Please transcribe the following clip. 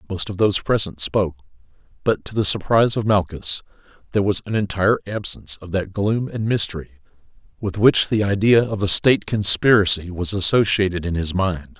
Most of those present spoke, but to the surprise of Malchus, there was an entire absence of that gloom and mystery with which the idea of a state conspiracy was associated in his mind.